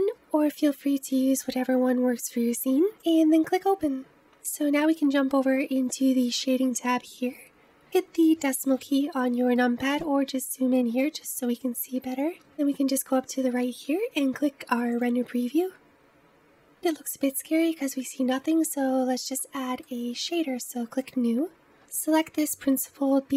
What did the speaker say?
or feel free to use whatever one works for your scene, and then click open. So now we can jump over into the shading tab here. Hit the decimal key on your numpad, or just zoom in here just so we can see better. Then we can just go up to the right here and click our render preview. It looks a bit scary because we see nothing, so let's just add a shader. So click new. Select this principled